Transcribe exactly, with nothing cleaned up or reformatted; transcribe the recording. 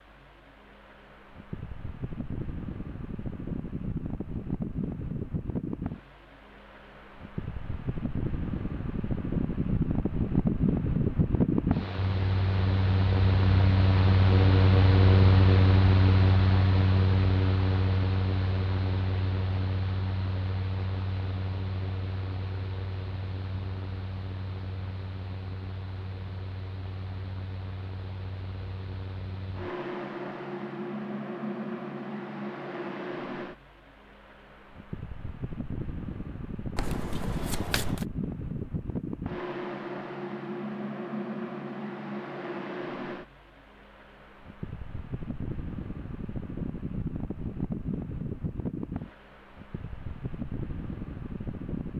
(no speech)